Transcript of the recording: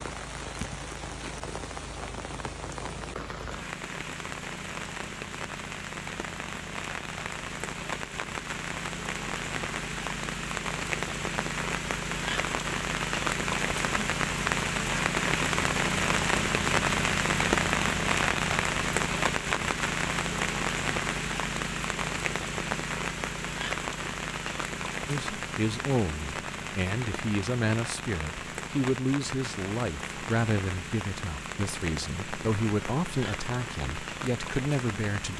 His own, and if he is a man of spirit, he would lose his life rather than give it up. For this reason, though he would often attack him, yet could never bear to